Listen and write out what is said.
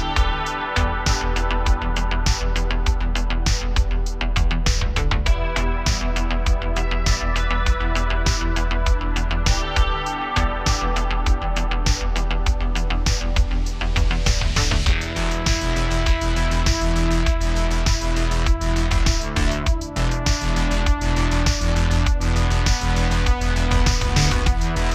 (no speech)